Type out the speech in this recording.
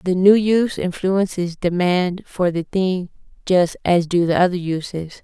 The new use influences demand for the thing just as do the other uses.